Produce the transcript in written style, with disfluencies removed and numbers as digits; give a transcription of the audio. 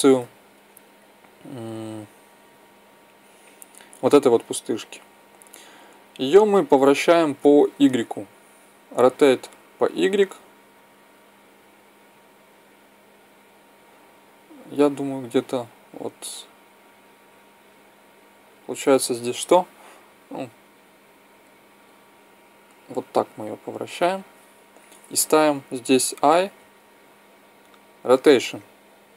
вот этой вот пустышки. Ее мы повращаем по Y. Rotate по Y. Я думаю, где-то вот получается здесь что? Ну, вот так мы ее повращаем и ставим здесь I Rotation.